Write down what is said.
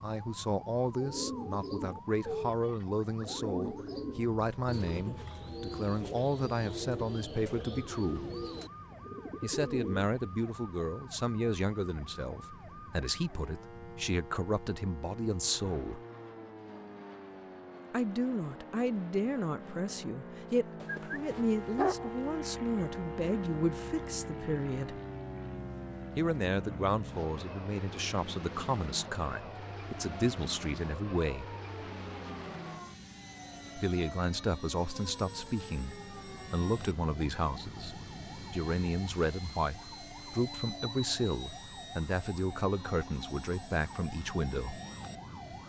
I who saw all this, not without great horror and loathing of soul, here write my name, declaring all that I have said on this paper to be true." He said he had married a beautiful girl, some years younger than himself, and as he put it, she had corrupted him body and soul. "I dare not press you, yet permit me at least once more to beg you would fix the period." Here and there the ground floors had been made into shops of the commonest kind. It's a dismal street in every way. Billy had glanced up as Austin stopped speaking and looked at one of these houses. Geraniums, red and white, drooped from every sill, and daffodil-colored curtains were draped back from each window.